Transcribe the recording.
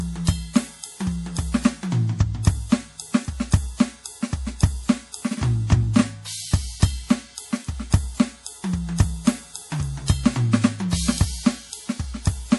(no speech)